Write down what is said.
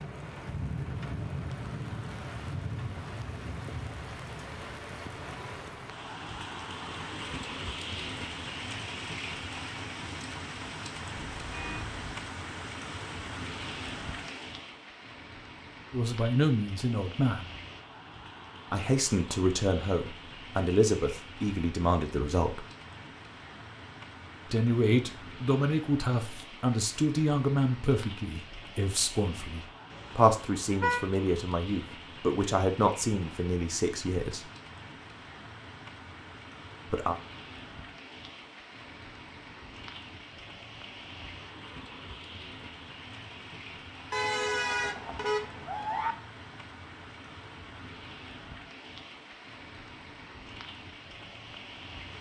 He was by no means an old man. I hastened to return home, and Elizabeth eagerly demanded the result. At any rate, Dominic would have understood the younger man perfectly, if scornfully. Passed through scenes familiar to my youth, but which I had not seen for nearly 6 years. But